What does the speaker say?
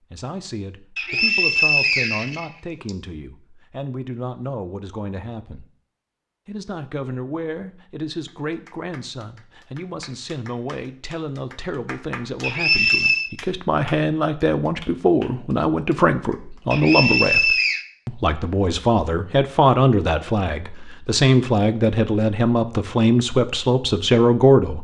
As I see it, the people of Charleston are not taking to you, and we do not know what is going to happen. It is not Governor Ware, it is his great-grandson, and you mustn't send him away telling the terrible things that will happen to him. He kissed my hand like that once before when I went to Frankfort on the lumber raft. Like the boy's father, had fought under that flag, the same flag that had led him up the flame-swept slopes of Cerro Gordo,